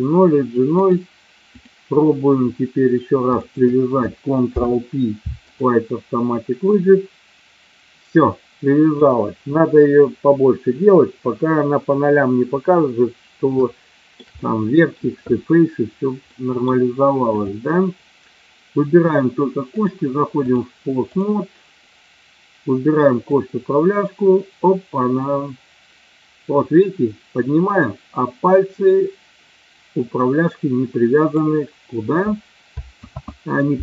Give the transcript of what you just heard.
G0. Пробуем теперь еще раз привязать Ctrl-P Flight Automatic Widget. Все, привязалась. Надо ее побольше делать, пока она по нолям не показывает, что там Vertex и Face все нормализовалось, да? Выбираем только кости, заходим в Pose Mode, выбираем кость управляшку, опа-на. Вот видите, поднимаем, а пальцы управляшки не привязаны куда? Они